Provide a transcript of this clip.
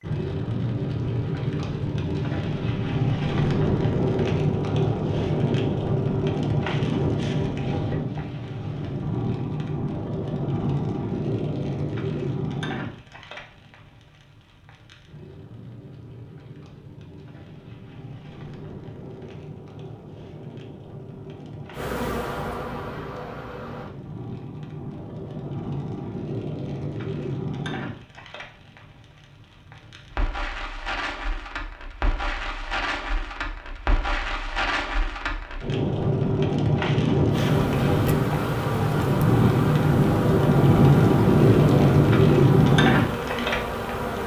(no speech)